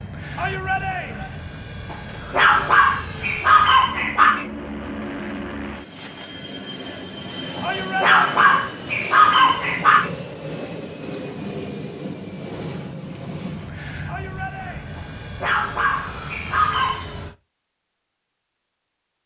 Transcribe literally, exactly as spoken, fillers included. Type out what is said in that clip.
Are you ready? Are you ready? Are you ready?